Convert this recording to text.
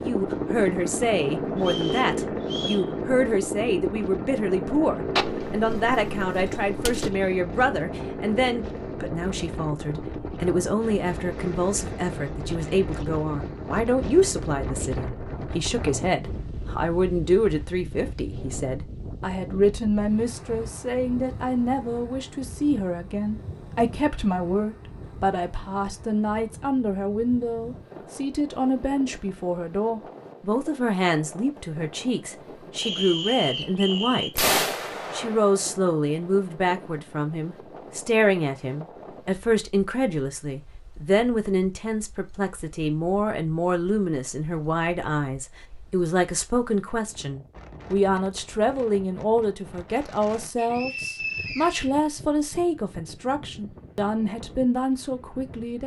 You heard her say, more than that, you heard her say that we were bitterly poor. And on that account I tried first to marry your brother, and then... But now she faltered, and it was only after a convulsive effort that she was able to go on. Why don't you supply the city? He shook his head. I wouldn't do it at $3.50, he said. I had written my mistress saying that I never wished to see her again. I kept my word, but I passed the nights under her window, seated on a bench before her door. Both of her hands leaped to her cheeks. She grew red and then white. She rose slowly and moved backward from him, staring at him, at first incredulously, then with an intense perplexity more and more luminous in her wide eyes. It was like a spoken question. We are not traveling in order to forget ourselves, much less for the sake of instruction. Done had been done so quickly